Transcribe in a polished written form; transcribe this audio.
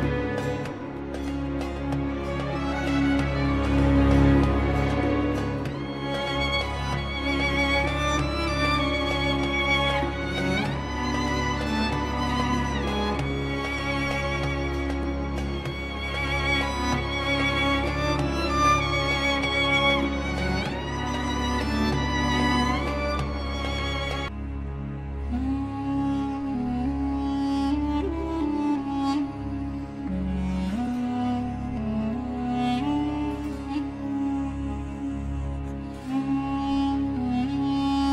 (no speech)